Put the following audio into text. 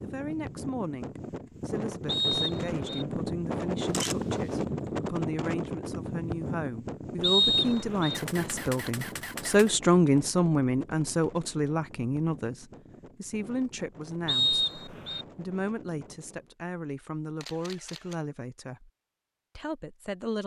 The very next morning, as Elizabeth was engaged in putting the finishing touches upon the arrangements of her new home, with all the keen delight of nest building, so strong in some women and so utterly lacking in others, Miss Evelyn Tripp was announced, and a moment later stepped airily from the laborious little elevator. Talbot said the little